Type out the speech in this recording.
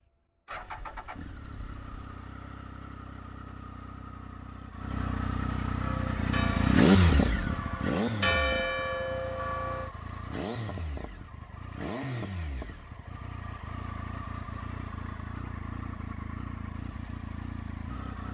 (no speech)